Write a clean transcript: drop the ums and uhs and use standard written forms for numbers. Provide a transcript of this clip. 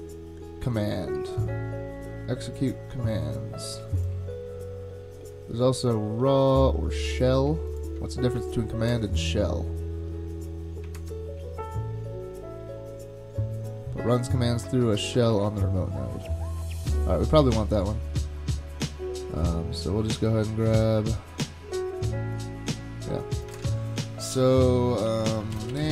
Command. Execute commands. There's also raw or shell. What's the difference between command and shell? It runs commands through a shell on the remote node. Alright, we probably want that one. So we'll just go ahead and grab... Yeah. So,